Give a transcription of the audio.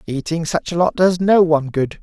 Eating such a lot does no one good.